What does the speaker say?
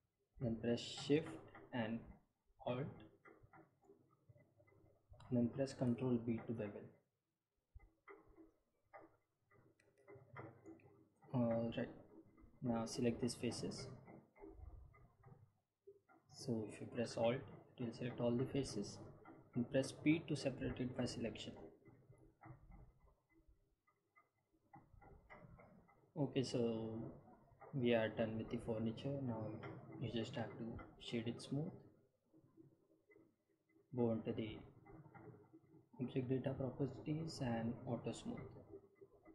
then press Shift and Alt, then press Ctrl B to bevel. Alright, now select these faces. So if you press Alt, it will select all the faces, and press P to separate it by selection. Okay, so we are done with the furniture. Now you just have to shade it smooth. Go into the object data properties and auto smooth.